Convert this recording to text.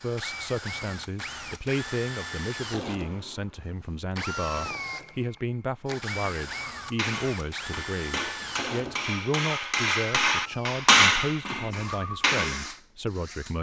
adverse circumstances, the plaything of the miserable beings sent to him from Zanzibar, he has been baffled and worried, even almost to the grave. Yet he will not desert the charge imposed upon him by his friends, Sir Roderick Merton.